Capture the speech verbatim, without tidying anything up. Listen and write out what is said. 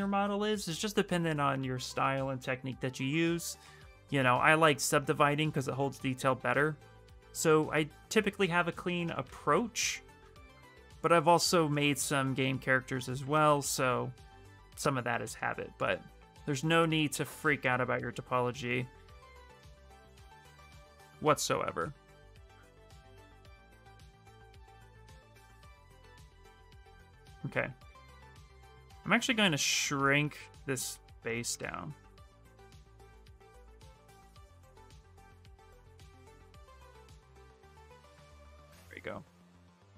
your model is. It's just dependent on your style and technique that you use. You know, I like subdividing because it holds detail better. So I typically have a clean approach, but I've also made some game characters as well, so some of that is habit, but there's no need to freak out about your topology whatsoever. Okay. I'm actually going to shrink this base down. There you go.